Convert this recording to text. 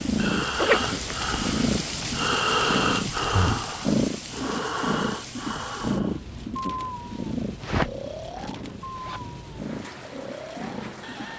(no speech)